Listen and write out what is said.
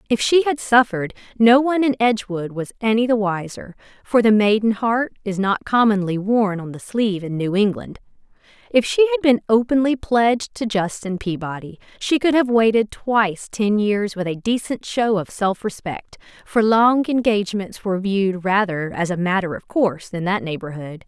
If she had suffered, no one in Edgewood was any the wiser, for the maiden heart is not commonly worn on the sleeve in New England. If she had been openly pledged to Justin Peabody, she could have waited twice 10 years with a decent show of self-respect, for long engagements were viewed rather as a matter of course in that neighborhood.